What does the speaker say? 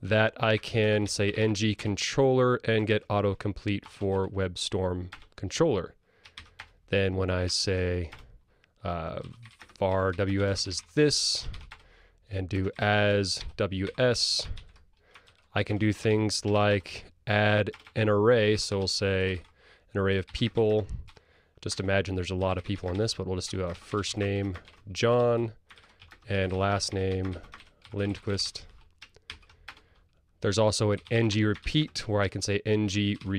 that I can say ng controller and get autocomplete for WebStorm controller. Then when I say var ws is this and do as ws, I can do things like add an array. So we'll say an array of people. Just imagine there's a lot of people in this, but we'll just do a first name John and last name Lindquist. There's also an ng repeat where I can say ng